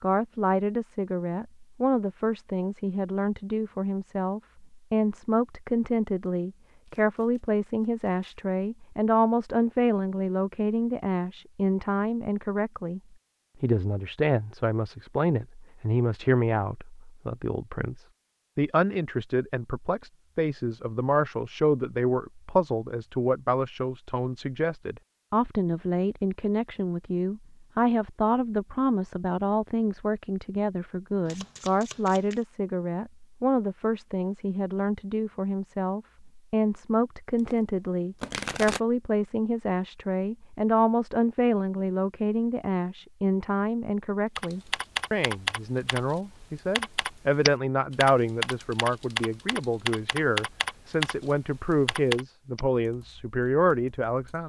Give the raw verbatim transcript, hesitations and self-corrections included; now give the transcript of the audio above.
Garth lighted a cigarette, one of the first things he had learned to do for himself, and smoked contentedly, carefully placing his ash tray, and almost unfailingly locating the ash, in time and correctly. "He doesn't understand, so I must explain it, and he must hear me out," thought the old prince. The uninterested and perplexed faces of the marshals showed that they were puzzled as to what Balashëv's tone suggested. "Often of late, in connection with you, I have thought of the promise about all things working together for good." Garth lighted a cigarette, one of the first things he had learned to do for himself, and smoked contentedly, carefully placing his ash tray, and almost unfailingly locating the ash, in time and correctly. "Strange, isn't it, General?" he said, evidently not doubting that this remark would be agreeable to his hearer, since it went to prove his, Napoleon's, superiority to Alexander.